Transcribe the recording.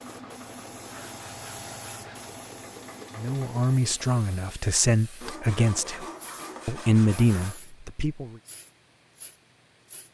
No army strong enough to send against him. In Medina, the people